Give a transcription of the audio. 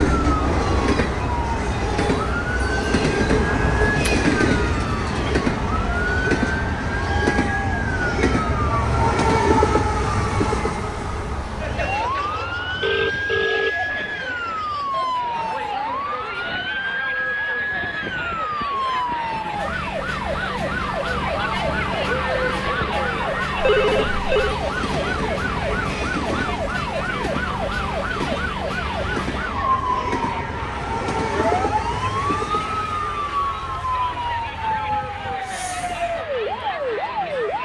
(no speech)